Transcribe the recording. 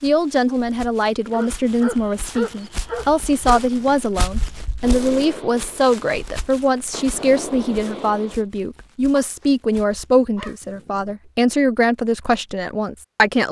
The old gentleman had alighted while Mr. Dinsmore was speaking. Elsie saw that he was alone, and the relief was so great that for once she scarcely heeded her father's rebuke. "You must speak when you are spoken to," said her father. "Answer your grandfather's question at once." "I can't